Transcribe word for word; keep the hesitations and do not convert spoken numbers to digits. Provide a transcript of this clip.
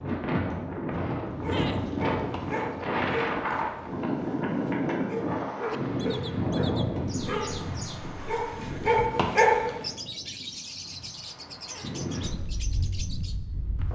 (no speech)